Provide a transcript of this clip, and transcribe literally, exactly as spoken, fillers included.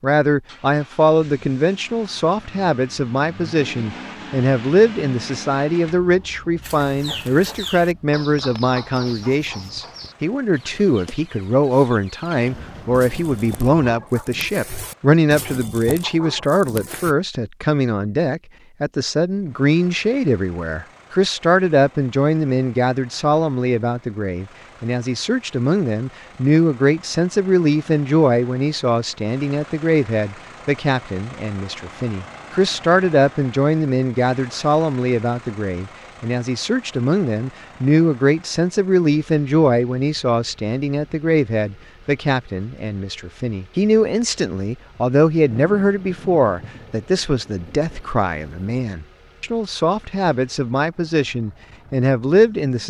Rather, I have followed the conventional soft habits of my position and have lived in the society of the rich, refined, aristocratic members of my congregations. He wondered, too, if he could row over in time, or if he would be blown up with the ship. Running up to the bridge, he was startled at first, at coming on deck, at the sudden green shade everywhere. Chris started up and joined the men gathered solemnly about the grave, and as he searched among them, knew a great sense of relief and joy when he saw standing at the gravehead the captain and Mister Finney. Chris started up and joined the men gathered solemnly about the grave, and as he searched among them, knew a great sense of relief and joy when he saw standing at the gravehead the captain and Mister Finney. He knew instantly, although he had never heard it before, that this was the death cry of a man. Soft habits of my position and have lived in the